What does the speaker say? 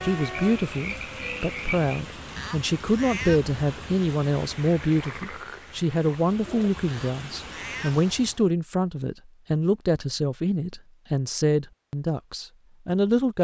She was beautiful, but proud, and she could not bear to have anyone else more beautiful. She had a wonderful looking-glass, and when she stood in front of it and looked at herself in it, and said, "Ducks," and a little